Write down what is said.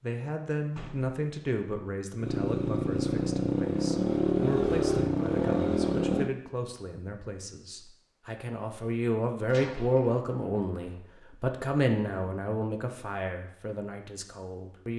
They had then nothing to do but raise the metallic buffers fixed in the base, and replace them by the guns which fitted closely in their places. I can offer you a very poor welcome only, but come in now and I will make a fire, for the night is cold.